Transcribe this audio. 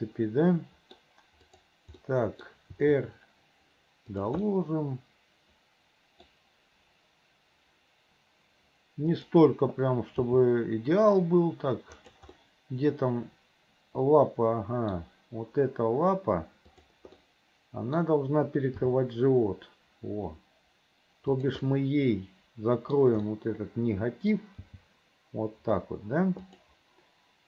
Да? Так, R доложим. Не столько прям, чтобы идеал был. Так, где там лапа? Ага, вот эта лапа, она должна перекрывать живот. О, то бишь мы ей закроем вот этот негатив. Вот так вот, да?